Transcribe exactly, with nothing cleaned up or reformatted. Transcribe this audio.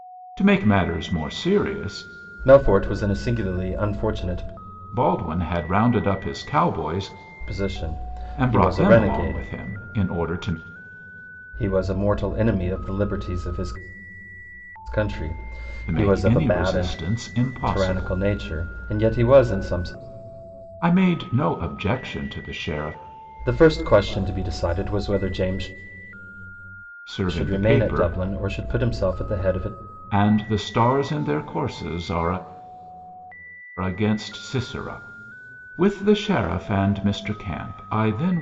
To make matters more serious, Melfort was in a singularly unfortunate Baldwin had rounded up his cowboys position and brought them along with him in order to. He was a mortal enemy of the liberties of his country. He was of a bad and tyrannical nature, and yet he was in some. I made no objection to the sheriff. The first question to be decided was whether James should remain at Dublin or should put himself at the head of it. And the stars in their courses are against Sisera. With the sheriff and Mister Camp, I then